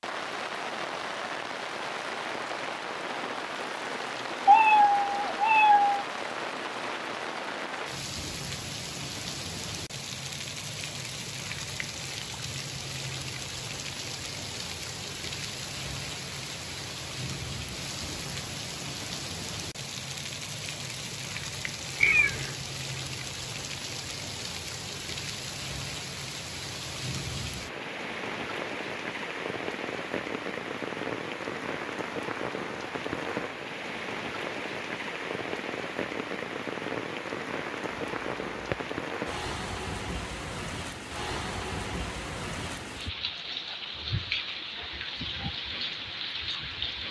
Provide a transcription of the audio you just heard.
(no speech)